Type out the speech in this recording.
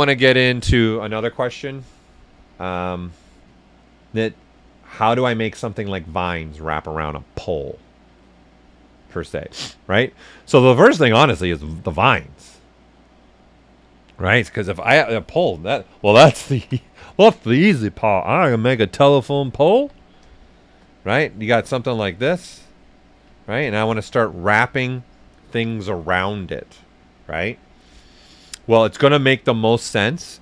want to get into another question. That how do I make something like vines wrap around a pole, per se, right? So the first thing, honestly, is the vines, right? Because if I have a pole, that's the easy part. I can make a telephone pole, right? You got something like this, right? And I want to start wrapping things around it, right? Well, it's going to make the most sense